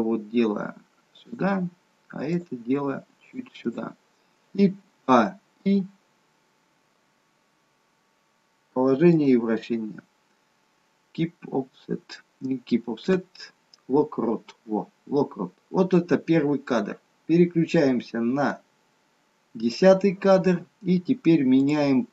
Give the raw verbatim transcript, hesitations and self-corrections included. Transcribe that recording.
вот дело сюда, а это дело чуть сюда. И, а, и положение и вращение. Keep offset. Не keep offset. Lock rod. Во, lock rod. Вот это первый кадр. Переключаемся на десятый кадр. И теперь меняем